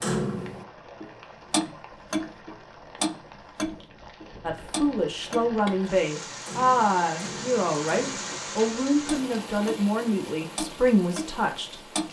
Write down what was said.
That foolish, slow-running babe. Ah, you're all right. Olun couldn't have done it more neatly. Spring was touched.